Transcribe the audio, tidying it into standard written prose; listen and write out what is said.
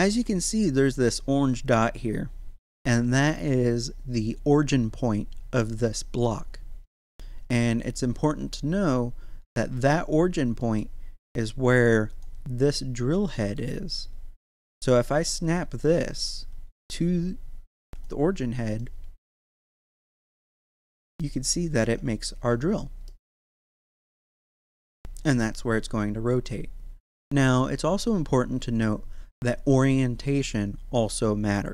as you can see, there's this orange dot here, and that is the origin point of this block. And it's important to know that that origin point is where this drill head is. So if I snap this to the origin head, you can see that it makes our drill. And that's where it's going to rotate. Now, it's also important to note that orientation also matters.